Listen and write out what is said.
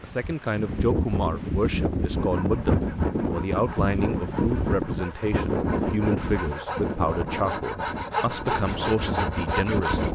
A second kind of Jokumar worship is called Muddam, or the outlining of rude representation of human figures with powdered charcoal. Thus become sources of degeneracy.